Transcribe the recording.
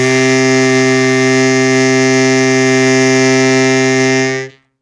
(no speech)